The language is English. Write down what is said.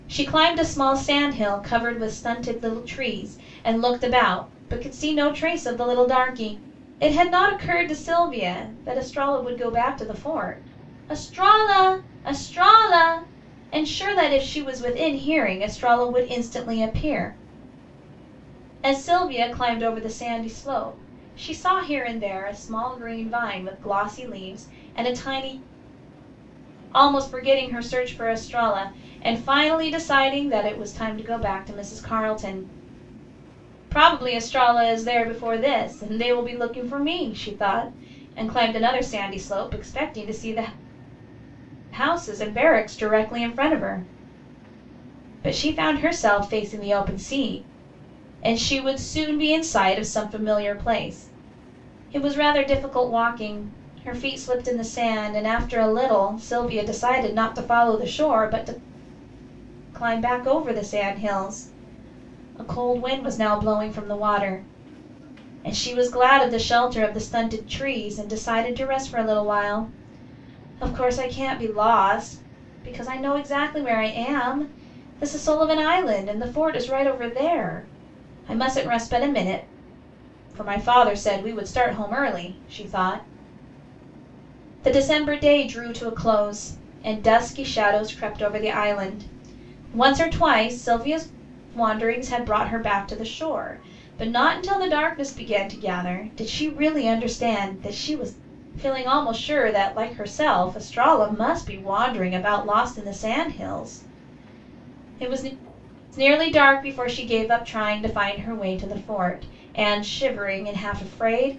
She climbed a small sand hill covered with stunted little trees, and looked about, but could see no trace of the little darky. It had not occurred to Sylvia that Estralla would go back to the fort. "Estralla! Estralla!" and sure that if she was within hearing Estralla would instantly appear. As Sylvia climbed over the sandy slope, she saw here and there a small green vine with glossy leaves and a tiny, almost forgetting her search for Estralla, and finally deciding that it was time to go back to Mrs. Carleton. "Probably Estralla is there before this, and they will be looking for me," she thought, and climbed another sandy slope, expecting to see the houses and barracks directly in front of her. But she found herself facing the open sea, and she would soon be in sight of some familiar place. It was rather difficult walking. Her feet slipped in the sand, and after a little Sylvia decided not to follow the shore, but to climb back over the sand hills. A cold wind was now blowing from the water, and she was glad of the shelter of the stunted trees and decided to rest for a little while. "Of course I can't be lost, because I know exactly where I am. This is Sullivan Island, and the fort is right over there. I mustn't rest but a minute, for my father said we would start home early," she thought. The December day drew to a close, and dusky shadows crept over the island. Once or twice Sylvia's wanderings had brought her back to the shore, but not until the darkness began to gather did she really understand that she was feeling almost sure that, like herself, Estralla must be wandering about lost in the sand hills. It was nearly dark before she gave up trying to find her way to the fort, and, shivering and half afraid,